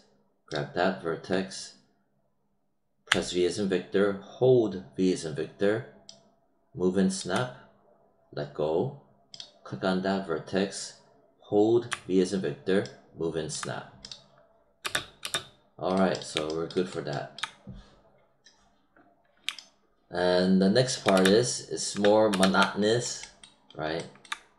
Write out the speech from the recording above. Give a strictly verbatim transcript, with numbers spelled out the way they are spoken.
grab that vertex, press V as in Victor, hold V as in Victor, move and snap, let go, click on that vertex, hold V as in Victor, move and snap. Alright, so we're good for that. And the next part is, it's more monotonous, right?